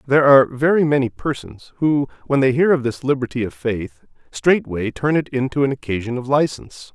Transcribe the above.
There are very many persons who, when they hear of this liberty of faith, straightway turn it into an occasion of license.